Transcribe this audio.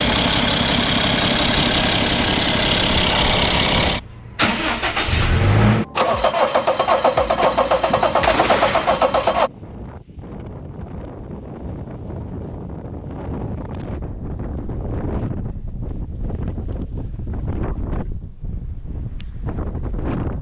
(no speech)